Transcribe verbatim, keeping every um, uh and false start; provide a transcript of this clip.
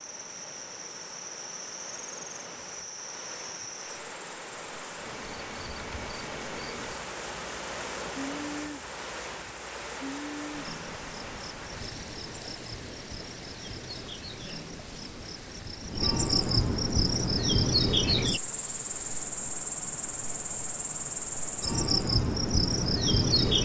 (no speech)